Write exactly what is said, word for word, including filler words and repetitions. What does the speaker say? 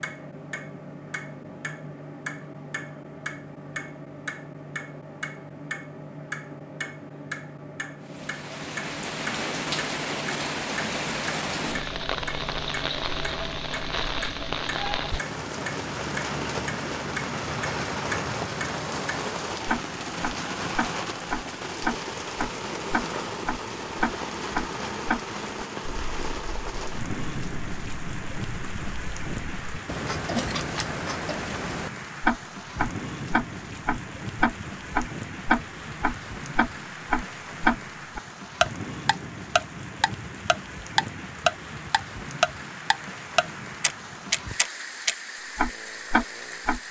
(no speech)